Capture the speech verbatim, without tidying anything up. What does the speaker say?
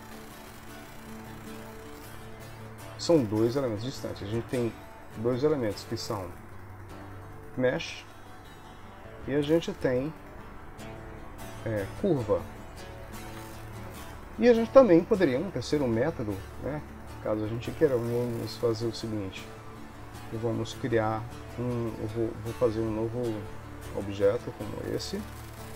São dois elementos distantes. A gente tem dois elementos que são mesh e a gente tem é, curva. E a gente também poderia, um terceiro método, né, caso a gente queira, vamos fazer o seguinte. Vamos criar um, eu vou, vou fazer um novo objeto como esse.